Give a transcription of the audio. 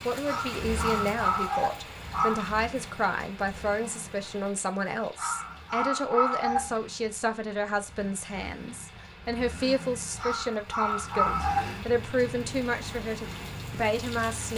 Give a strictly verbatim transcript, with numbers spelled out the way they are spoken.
What would be easier now, he thought, than to hide his crime by throwing suspicion on someone else? Added to all the insults she had suffered at her husband's hands, and her fearful suspicion of Tom's guilt, it had proven too much for her to bade him ask